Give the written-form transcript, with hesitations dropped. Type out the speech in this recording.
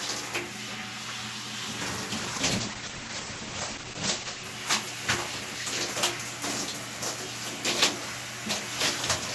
(no speech)